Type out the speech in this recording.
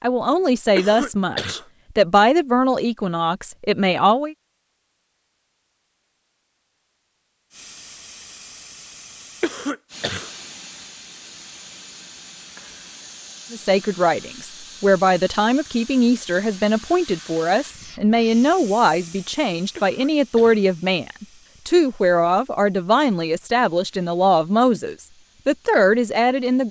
I will only say thus much, that by the vernal equinox it may always the sacred writings, whereby the time of keeping Easter has been appointed for us, and may in no wise be changed by any authority of man, 2 whereof are divinely established in the law of Moses. The 3rd is added in the